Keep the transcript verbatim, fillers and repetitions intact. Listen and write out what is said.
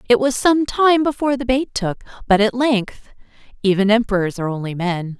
It was some time before the bait took, but at length, even emperors are only men,